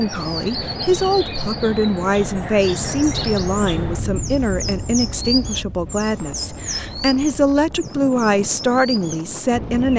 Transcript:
Holly. His old puckered and wizen face seemed to be aligned with some inner and inextinguishable gladness, and his electric blue eyes startlingly set in an